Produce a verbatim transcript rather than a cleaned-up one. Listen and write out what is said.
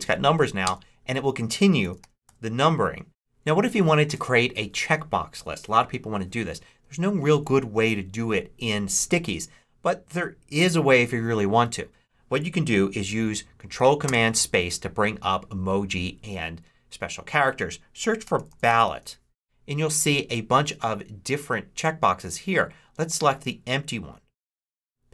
It's got numbers now and it will continue the numbering. Now what if you wanted to create a checkbox list? A lot of people want to do this. There's no real good way to do it in Stickies, but there is a way if you really want to. What you can do is use Control Command Space to bring up emoji and special characters. Search for ballot and you'll see a bunch of different checkboxes here. Let's select the empty one.